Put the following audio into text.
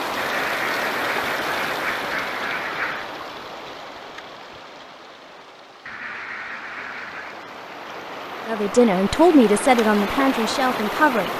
Other dinner and told me to set it on the pantry shelf and cover it.